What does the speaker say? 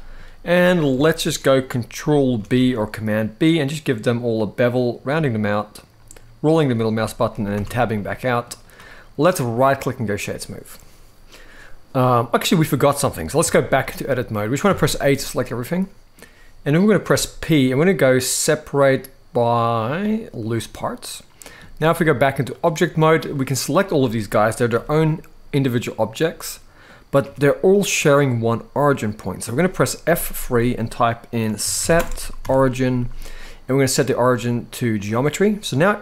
And let's just go Control B or Command B and just give them all a bevel, rounding them out, rolling the middle mouse button and then tabbing back out. Let's right click and go Shade Smooth. Actually, we forgot something. So let's go back to edit mode. We just want to press A to select everything. And then we're going to press P and we're going to go separate by loose parts. Now if we go back into object mode, we can select all of these guys. They're their own individual objects, but they're all sharing one origin point. So we're going to press F3 and type in set origin, and we're going to set the origin to geometry. So now